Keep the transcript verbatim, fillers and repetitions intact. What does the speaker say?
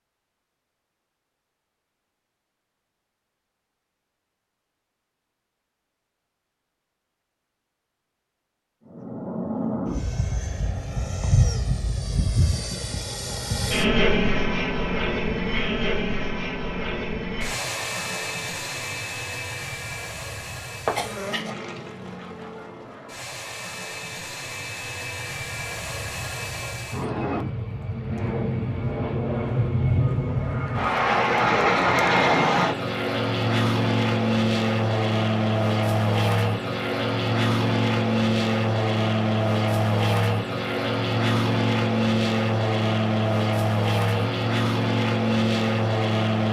(no speech)